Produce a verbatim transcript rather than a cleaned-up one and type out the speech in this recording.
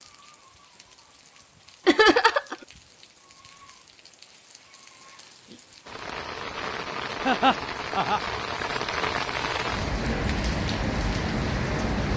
(no speech)